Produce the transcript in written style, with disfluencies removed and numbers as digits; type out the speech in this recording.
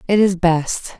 It is best